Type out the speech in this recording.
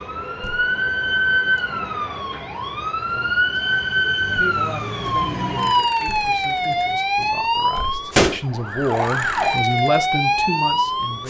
Actions of war was in less than 2 months